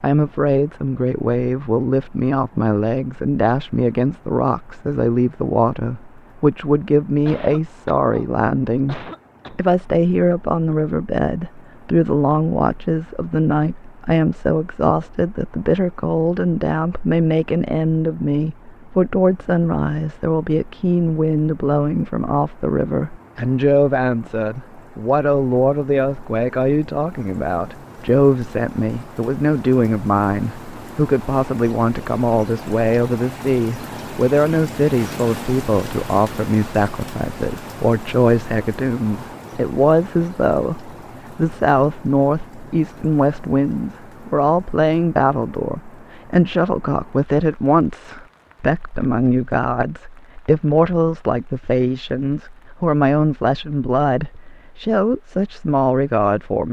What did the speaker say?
I am afraid some great wave will lift me off my legs and dash me against the rocks as I leave the water, which would give me a sorry landing. If I stay here upon the riverbed through the long watches of the night, I am so exhausted that the bitter cold and damp may make an end of me, for toward sunrise there will be a keen wind blowing from off the river." And Jove answered, "What, O Lord of the earthquake, are you talking about? Jove sent me. It was no doing of mine. Who could possibly want to come all this way over the sea, where there are no cities full of people to offer me sacrifices or choice hecatombs?" It was as though the south, north, east, and west winds were all playing battledore and shuttlecock with it at once. Respect among you gods, if mortals like the Phaeacians, who are my own flesh and blood, show such small regard for me.